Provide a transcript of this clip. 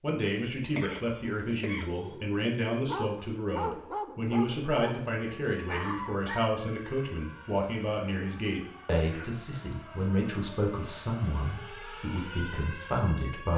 One day, Mr. Tebrick left the earth as usual and ran down the slope to the road, when he was surprised to find a carriage waiting before his house and a coachman walking about near his gate. To Sissy, when Rachel spoke of someone who would be confounded by